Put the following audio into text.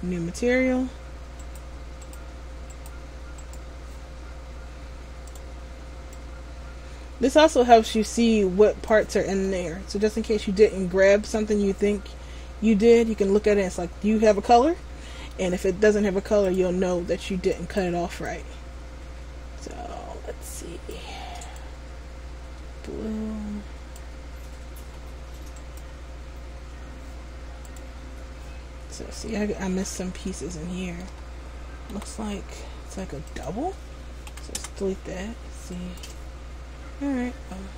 New material. This also helps you see what parts are in there. So just in case you didn't grab something you think you did, you can look at it and it's like, do you have a color? And if it doesn't have a color, you'll know that you didn't cut it off right. So let's see. Blue. So see, I missed some pieces in here. Looks like it's like a double. So let's delete that. Let's see. Alright.